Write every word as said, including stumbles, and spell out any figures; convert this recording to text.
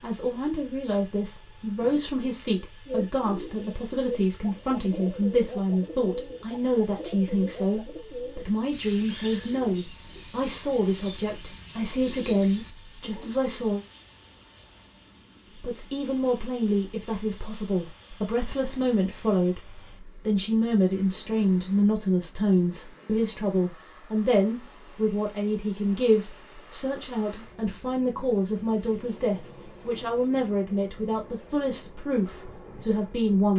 As Orlando realised this, he rose from his seat, aghast at the possibilities confronting him from this line of thought. I know that you think so, but my dream says no. I saw this object. I see it again, just as I saw it. But even more plainly, if that is possible. A breathless moment followed. Then she murmured in strained, monotonous tones of his trouble, and then, with what aid he can give, search out and find the cause of my daughter's death, which I will never admit without the fullest proof to have been one